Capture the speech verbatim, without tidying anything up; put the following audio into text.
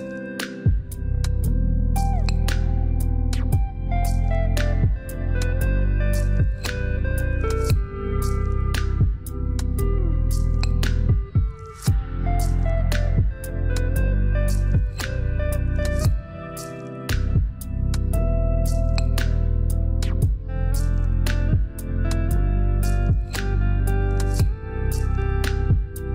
(no speech)